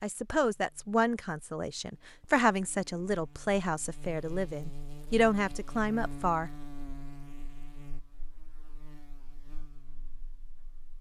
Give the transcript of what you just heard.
I suppose that's one consolation for having such a little playhouse affair to live in. You don't have to climb up far.